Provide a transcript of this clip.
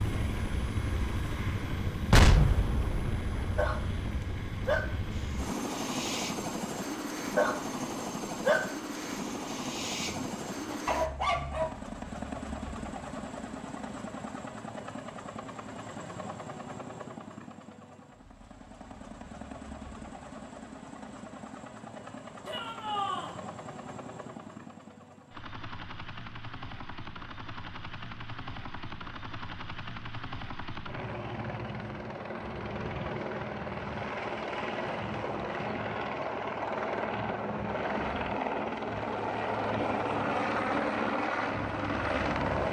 (no speech)